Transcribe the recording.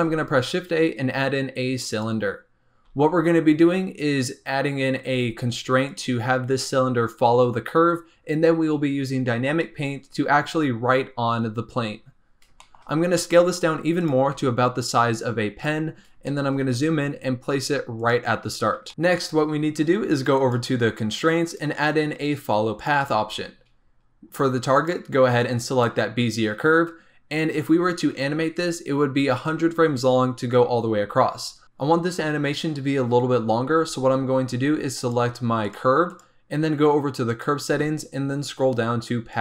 I'm going to press Shift A and add in a cylinder. What we're going to be doing is adding in a constraint to have this cylinder follow the curve, and then we will be using dynamic paint to actually write on the plane. I'm going to scale this down even more to about the size of a pen, and then I'm going to zoom in and place it right at the start. Next, what we need to do is go over to the constraints and add in a follow path option. For the target, go ahead and select that Bezier curve, and if we were to animate this, it would be 100 frames long to go all the way across. I want this animation to be a little bit longer, so what I'm going to do is select my curve and then go over to the curve settings and then scroll down to path.